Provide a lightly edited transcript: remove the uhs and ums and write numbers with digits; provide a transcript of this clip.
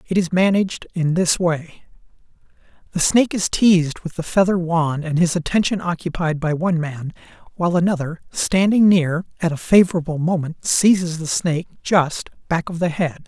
It is managed in this way. The snake is teased with the feather wand and his attention occupied by one man, while another, standing near at a favorable moment, seizes the snake just back of the head.